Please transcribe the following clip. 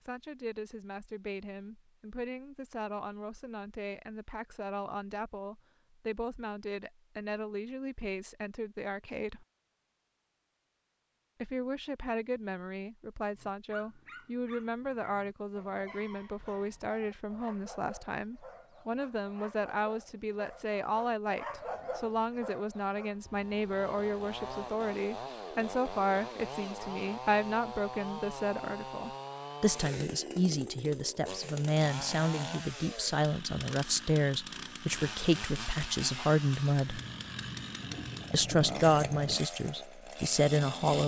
Sancho did as his master bade him, and putting the saddle on Rocinante and the pack saddle on Dapple, they both mounted, and at a leisurely pace entered the arcade. "If your worship had a good memory," replied Sancho, "you would remember the articles of our agreement before we started from home this last time. One of them was that I was to be let say all I liked, so long as it was not against my neighbour or your worship's authority, and so far, it seems to me, I have not broken the said article." This time it was easy to hear the steps of a man sounding through the deep silence on the rough stairs, which were caked with patches of hardened mud. "Distrust God, my sisters," he said in a hollow